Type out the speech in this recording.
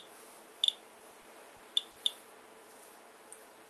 (no speech)